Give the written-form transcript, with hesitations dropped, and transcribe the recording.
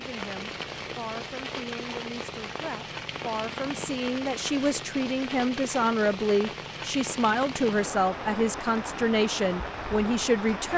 far from feeling the least regret, far from seeing that she was treating him dishonorably. She smiled to herself at his consternation when he should return